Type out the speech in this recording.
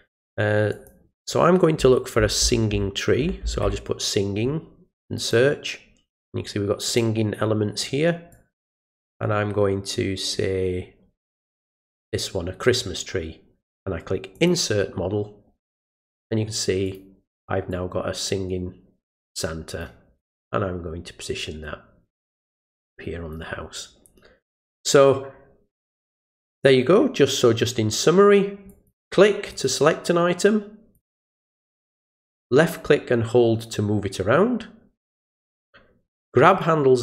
So I'm going to look for a singing tree. So I'll just put singing and search. And you can see we've got singing elements here. And I'm going to say this one, a Christmas tree. And I click insert model. And you can see I've now got a singing Santa. And I'm going to position that here on the house. So there you go. Just in summary, click to select an item, left click and hold to move it around, grab handles